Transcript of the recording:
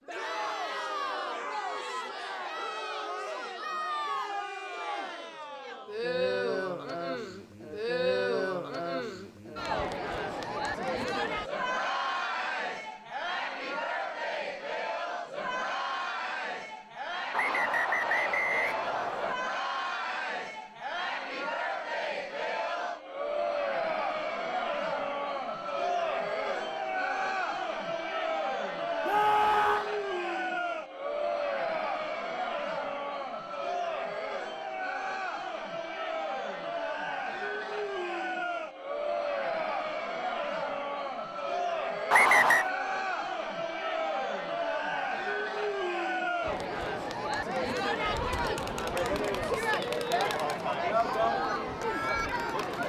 (no speech)